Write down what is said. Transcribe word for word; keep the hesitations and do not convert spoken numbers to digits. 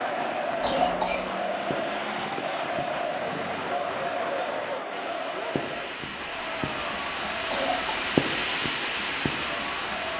(no speech)